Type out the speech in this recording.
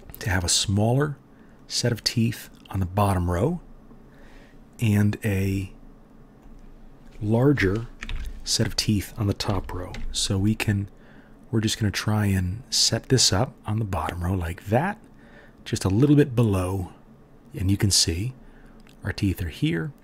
to have a smaller set of teeth on the bottom row and a larger set of teeth on the top row. So we're just going to try and set this up on the bottom row like that, just a little bit below, and you can see our teeth are here,